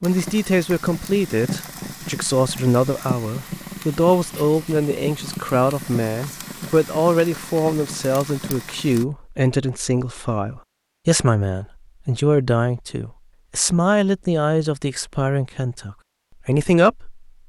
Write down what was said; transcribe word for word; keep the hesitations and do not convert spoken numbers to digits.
When these details were completed, which exhausted another hour, the door was opened and the anxious crowd of men, who had already formed themselves into a queue, entered in single file. "Yes, my man, and you are dying too." A smile lit the eyes of the expiring Kentuck. "Anything up?"